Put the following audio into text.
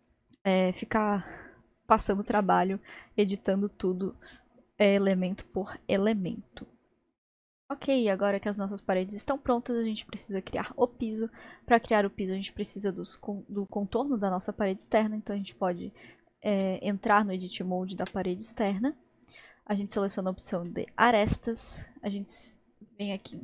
ficar passando trabalho, editando tudo elemento por elemento. Ok, agora que as nossas paredes estão prontas, a gente precisa criar o piso. Para criar o piso, a gente precisa do contorno da nossa parede externa, então a gente pode entrar no Edit Mode da parede externa. A gente seleciona a opção de arestas, a gente vem aqui em